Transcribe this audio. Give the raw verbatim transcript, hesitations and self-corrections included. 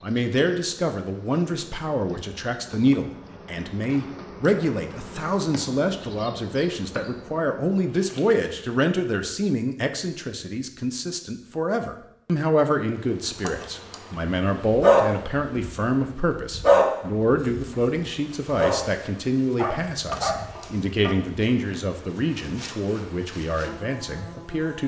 I may there discover the wondrous power which attracts the needle, and may regulate a thousand celestial observations that require only this voyage to render their seeming eccentricities consistent forever. I am, however, in good spirits. My men are bold and apparently firm of purpose, nor do the floating sheets of ice that continually pass us, indicating the dangers of the region toward which we are advancing, appear to